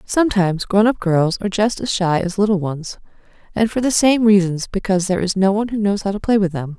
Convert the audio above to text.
Sometimes grown-up girls are just as shy as little ones, and for the same reasons, because there is no one who knows how to play with them.